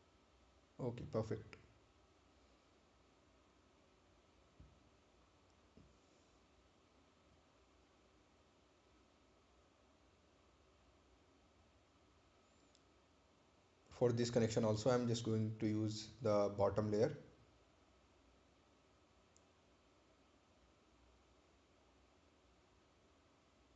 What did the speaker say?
Okay, perfect. For this connection also, I'm just going to use the bottom layer.